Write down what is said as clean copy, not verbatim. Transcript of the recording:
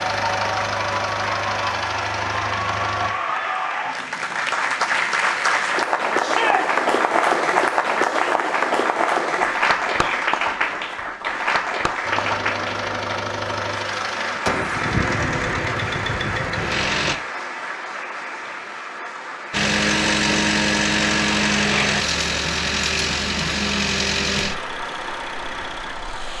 (no speech)